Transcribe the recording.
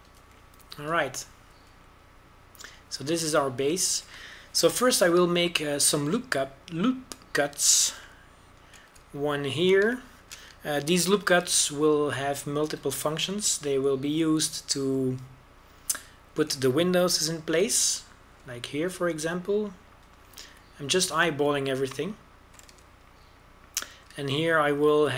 Alright, so this is our base. So first I will make some loop cuts. One here. These loop cuts will have multiple functions. They will be used to put the windows in place, like here for example. I'm just eyeballing everything. And here I will